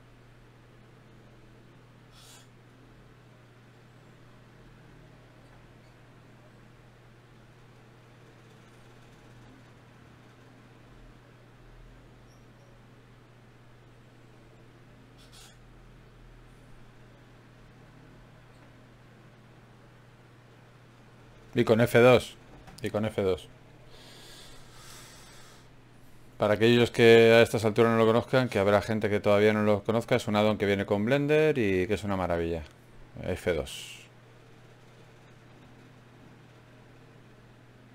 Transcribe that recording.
Y con F2. Y con F2. Para aquellos que a estas alturas no lo conozcan, que habrá gente que todavía no lo conozca, es un addon que viene con Blender y que es una maravilla. F2.